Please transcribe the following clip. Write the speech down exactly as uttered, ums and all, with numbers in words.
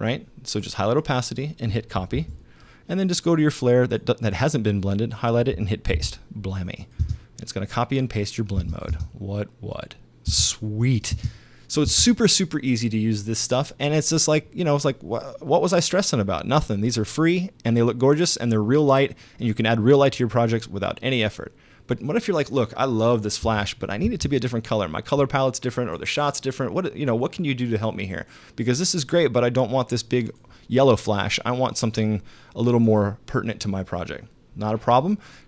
right? So just highlight opacity and hit copy. And then just go to your flare that, that hasn't been blended, highlight it and hit paste. Blammy. It's going to copy and paste your blend mode. What, what? Sweet. So it's super, super easy to use this stuff. And it's just like, you know, it's like, what, what was I stressing about? Nothing. These are free and they look gorgeous and they're real light and you can add real light to your projects without any effort. But what if you're like, look, I love this flash, but I need it to be a different color. My color palette's different or the shot's different. What, you know, what can you do to help me here? Because this is great, but I don't want this big yellow flash. I want something a little more pertinent to my project. Not a problem.